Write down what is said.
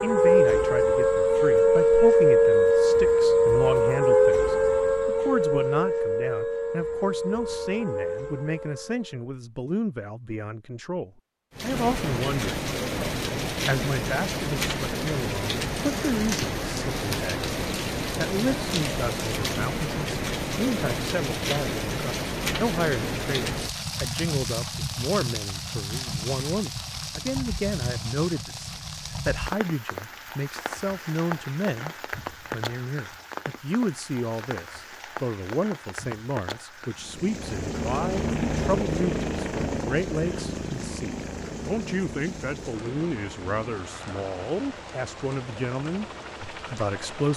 In vain I tried to get them free by poking at them with sticks and long-handled things. The cords would not come down, and of course no sane man would make an ascension with his balloon valve beyond control. I have often wondered, as my basket is swept along, what the reason is sleeping bags that lifts me up over mountains and seas. Meantime, several flies no higher than crazy. I jingled up with more men and furs and one woman. Again and again I have noted this, that hydrogen makes itself known to men when they're near it. If you would see all this, go to the wonderful St. Lawrence, which sweeps in wide and troubled regions from the Great Lakes and sea. Don't you think that balloon is rather small? Asked one of the gentlemen. About explosive